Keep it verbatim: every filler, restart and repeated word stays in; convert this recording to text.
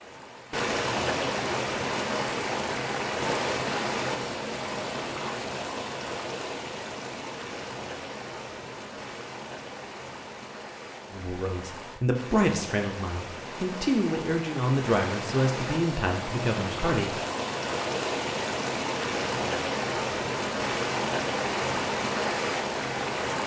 Roads in the brightest frame of mind, continually urging on the driver so as to be in time for the governor's party.